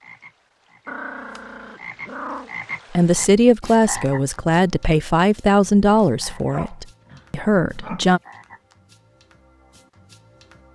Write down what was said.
and the city of Glasgow was glad to pay $5,000 for it. He heard, jumped.